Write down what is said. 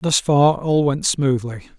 Thus far, all went smoothly.